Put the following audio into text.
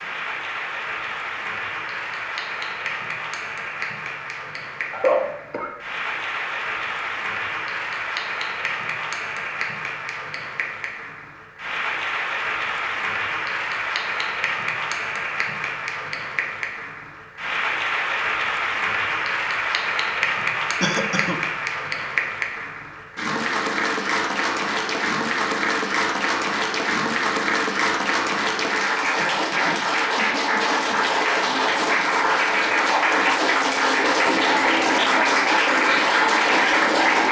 (no speech)